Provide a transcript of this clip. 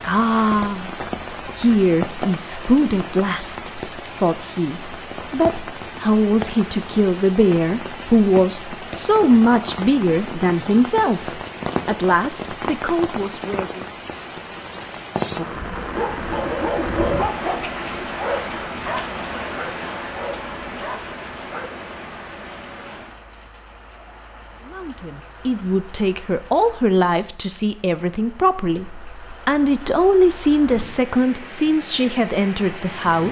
"Ah, here is food at last," thought he. But how was he to kill the bear, who was so much bigger than himself? At last the colt was ready. It would take her all her life to see everything properly, and it only seemed a second since she had entered the house